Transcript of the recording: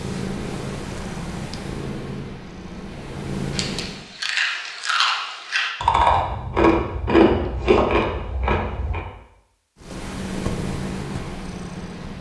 (no speech)